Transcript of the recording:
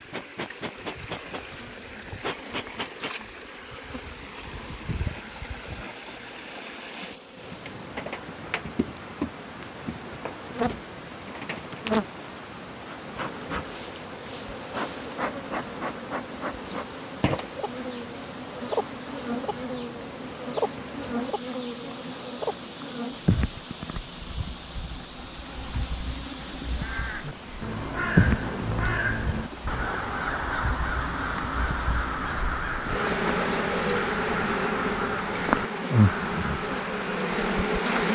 (no speech)